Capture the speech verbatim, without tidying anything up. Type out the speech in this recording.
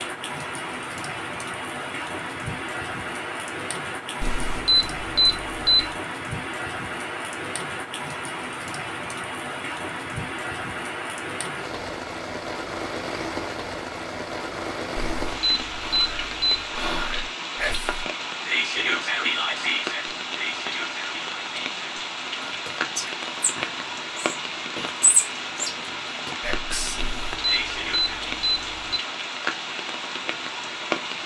(no speech)